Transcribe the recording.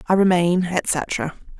I remain, etc.